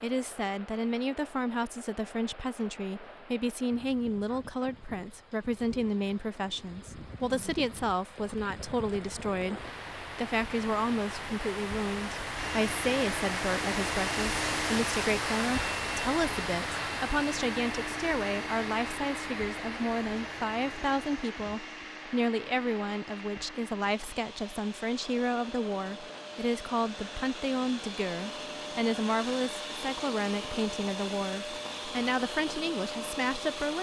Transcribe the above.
It is said that in many of the farmhouses of the French peasantry may be seen hanging little colored prints representing the main professions. While the city itself was not totally destroyed, the factories were almost completely ruined. "I say," said Bert at his breakfast, "Mr. Great Cloner, tell us a bit." Upon this gigantic stairway are life-size figures of more than 5,000 people, nearly everyone of which is a life sketch of some French hero of the war. It is called the Panthéon de Guerre, and is a marvelous cycloramic painting of the war. And now the French and English have smashed up Berlin.